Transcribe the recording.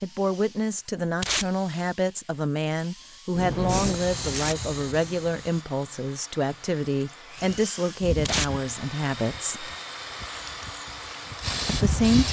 It bore witness to the nocturnal habits of a man who had long lived a life of irregular impulses to activity and dislocated hours and habits. At the same